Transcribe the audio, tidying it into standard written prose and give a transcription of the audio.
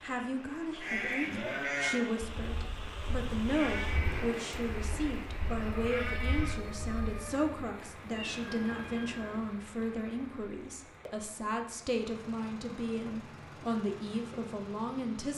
"Have you got a headache?" she whispered, but the no which she received by way of answer sounded so cross that she did not venture on further inquiries. A sad state of mind to be in on the eve of a long-anticipated